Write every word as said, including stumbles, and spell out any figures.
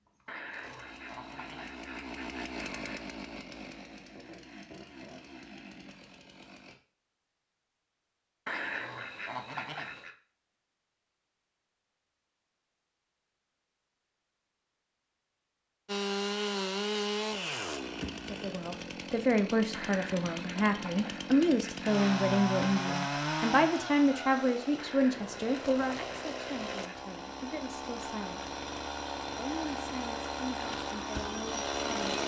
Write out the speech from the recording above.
of the world, the very worst part of the world, unhappily, amused the languid Anglo-Indian, and by the time the travellers reached Winchester they were on excellent terms with each other. Hubert was still silent. Only in the silence unconstant there rose silence